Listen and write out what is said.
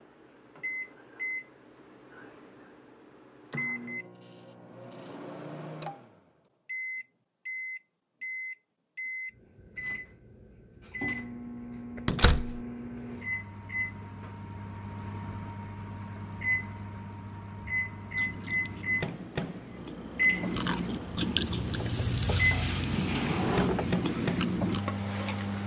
(no speech)